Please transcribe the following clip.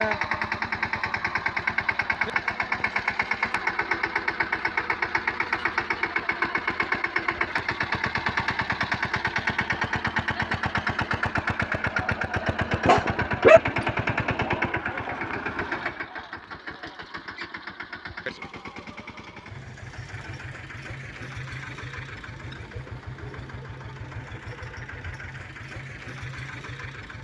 (no speech)